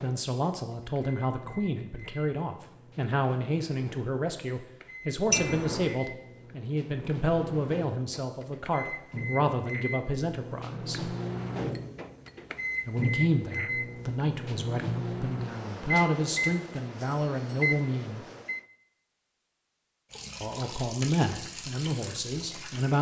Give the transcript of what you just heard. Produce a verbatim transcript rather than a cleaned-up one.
Then Sir Launcelot told him how the queen had been carried off, and how in hastening to her rescue his horse had been disabled, and he had been compelled to avail himself of the cart rather than give up his enterprise. And when he came there, the knight was riding up and down, proud of his strength and valor and noble mien, all calm the men and the horses, and about